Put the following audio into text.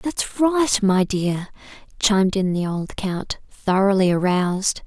"That's right, my dear," chimed in the old Count, thoroughly aroused.